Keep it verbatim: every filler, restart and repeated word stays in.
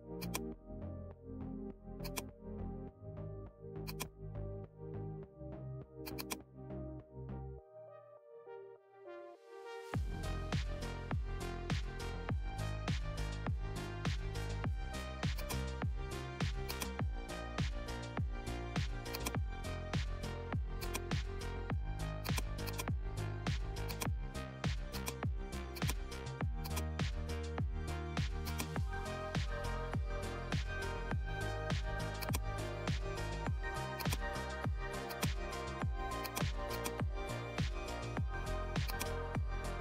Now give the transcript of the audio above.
(no speech)